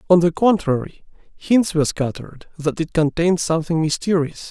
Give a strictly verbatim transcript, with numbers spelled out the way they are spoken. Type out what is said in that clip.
On the contrary, hints were scattered that it contained something mysterious.